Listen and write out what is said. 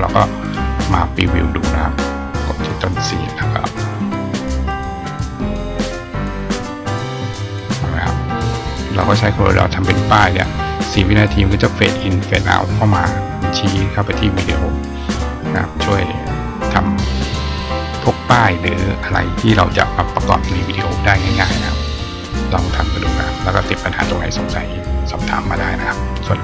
แล้วก็มาพรีวิวดูนะครับกดที่ต้นสีแล้วก็นะครับเราก็ใช้โคเราทำเป็นป้ายเนี่ย4 วินาทีมันก็จะเฟดอินเฟดเอาเข้ามาชี้เข้าไปที่วิดีโอนะครับช่วยทำพวกป้ายหรืออะไรที่เราจะมาประกอบในวิดีโอได้ง่ายๆนะครับลองทำกันดูนะครับแล้วก็ติดปัญหาตรงไหนสงสัยสอบถามมาได้นะครับ